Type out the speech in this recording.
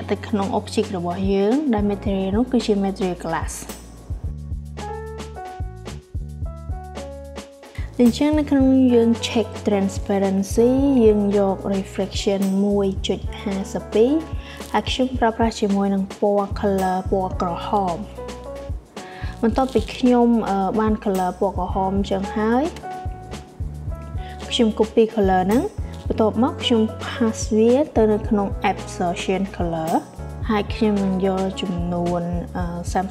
แต่ขนมอบจิกระบอกเยื้องได้เมทรีนุคือเชื่อเมทรีกลาสดังเช่นในขนมยืง check transparency ยืงยก reflection มวยจุด5 สปีaction ประประชิมวยนังปัว color ปัวกระหอบมันต้องไปขยมบ้าน color ปัวกระหอบจังหายขยม copy color นั้นประตูมักขยม pass เวียตัวในขนม absorption color ให้ขยมมันย่อจำนวน